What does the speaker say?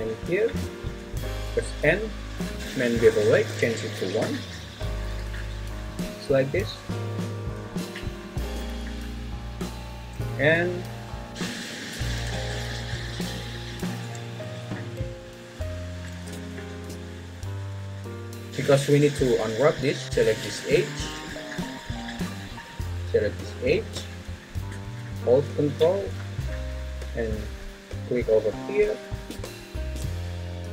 And here, press N, main giveaway, change it to 1. Like this, and because we need to unwrap this, select this edge, hold Control and click over here,